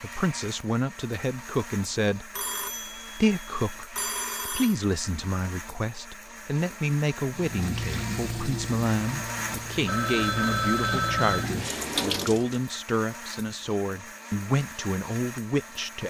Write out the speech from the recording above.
The princess went up to the head cook and said, "Dear cook, please listen to my request and let me make a wedding cake for Prince Milan." The king gave him a beautiful charger with golden stirrups and a sword, and went to an old witch to